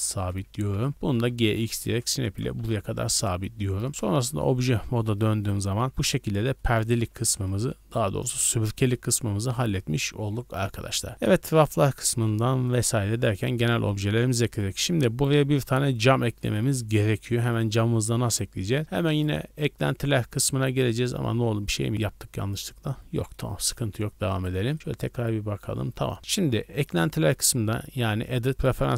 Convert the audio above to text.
sabitliyorum. Bunu da GX diyerek snap ile buraya kadar sabitliyorum. Sonrasında obje moda döndüğüm zaman bu şekilde de perdelik kısmımızı, daha doğrusu süpürgelik kısmımızı halletmiş olduk arkadaşlar. Evet, raflar kısmından vesaire derken genel objelerimizi ekledik. Şimdi buraya bir tane cam eklememiz gerekiyor. Hemen camımızda nasıl ekleyeceğiz? Hemen yine eklentiler kısmına geleceğiz ama ne oldu, bir şey mi yaptık yanlışlıkla? Yok, tamam, sıkıntı yok, devam edelim. Şöyle tekrar bir bakalım. Tamam. Şimdi eklentiler kısmında, yani edit preference